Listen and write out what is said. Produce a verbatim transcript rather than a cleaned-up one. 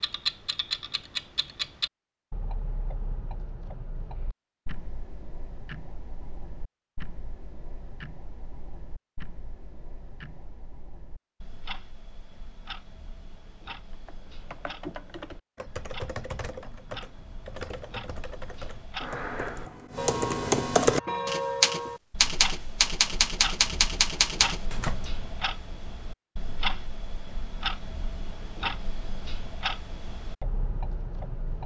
(no speech)